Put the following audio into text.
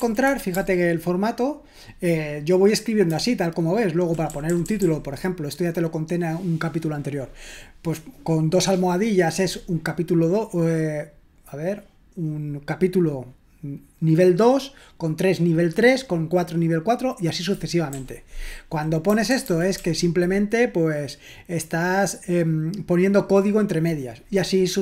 encontrar, fíjate que el formato, yo voy escribiendo así, tal como ves, luego para poner un título, por ejemplo, esto ya te lo conté en un capítulo anterior, pues con 2 almohadillas es un capítulo un capítulo nivel 2, con 3 nivel 3, con 4 nivel 4 y así sucesivamente. Cuando pones esto es que simplemente pues estás poniendo código entre medias y así sucesivamente.